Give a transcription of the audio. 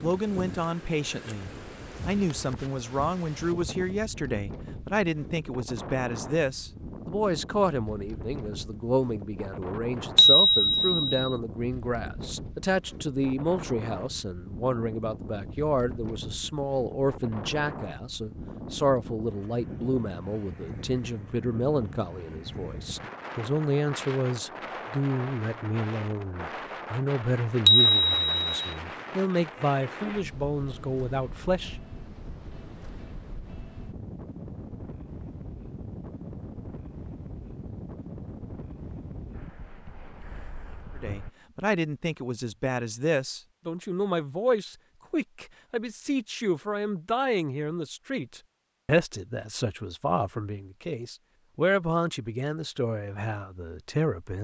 Logan went on patiently. I knew something was wrong when Drew was here yesterday, but I didn't think it was as bad as this. The boys caught him one evening as the gloaming began to arrange itself and threw him down on the green grass. Attached to the Moultrie house and wandering about the backyard there was a small orphan jackass, a sorrowful little light blue mammal with a tinge of bitter melancholy in his voice. His only answer was, "Do let me alone. I know better than you what ails me. He'll make thy foolish bones go without flesh." But I didn't think it was as bad as this. "Don't you know my voice? Quick, I beseech you, for I am dying here in the street." Tested that such was far from being the case, whereupon she began the story of how the Terrapin